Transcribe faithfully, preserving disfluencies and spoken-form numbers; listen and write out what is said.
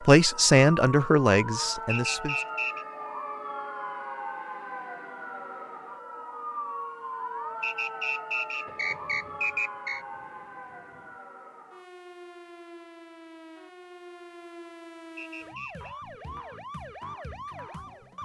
Place sand under her legs and the spin.